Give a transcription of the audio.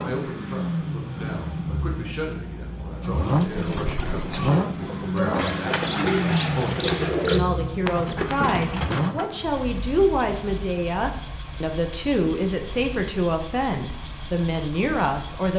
I opened the trunk, looked down. I quickly shut it again when I felt the air rushing out the ship. And all the heroes cried, "What shall we do, wise Medea? Of the two, is it safer to offend the men near us or the